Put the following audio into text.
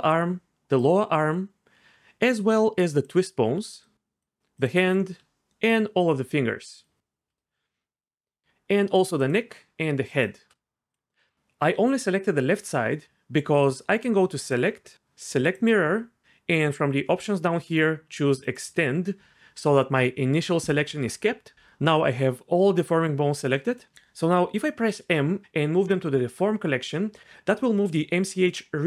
arm, the lower arm, as well as the twist bones, the hand, and all of the fingers. And also the neck and the head. I only selected the left side because I can go to select mirror, and from the options down here, choose extend so that my initial selection is kept. Now I have all deforming bones selected. So now if I press M and move them to the deform collection, that will move the MCH